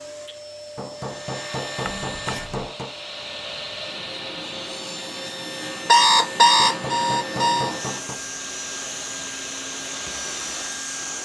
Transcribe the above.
(no speech)